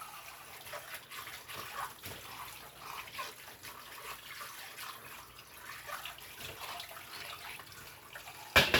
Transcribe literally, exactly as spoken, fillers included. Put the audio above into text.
(no speech)